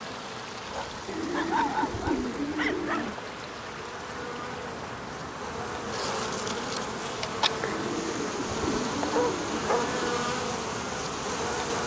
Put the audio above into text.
(no speech)